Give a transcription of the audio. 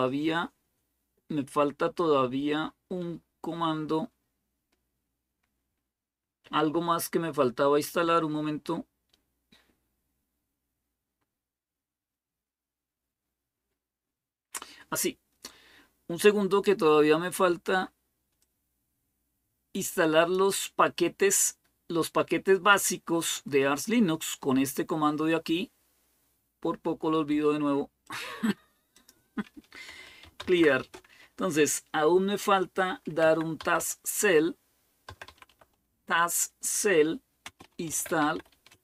Me falta todavía un comando. Algo más que me faltaba instalar, un momento. Así. Un segundo, que todavía me falta instalar los paquetes básicos de Arch Linux con este comando de aquí. Por poco lo olvido de nuevo. Clear. Entonces, aún me falta dar un task cell install